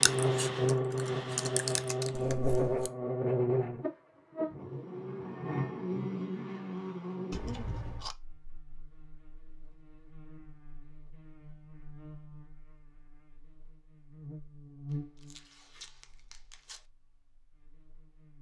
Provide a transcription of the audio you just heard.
(no speech)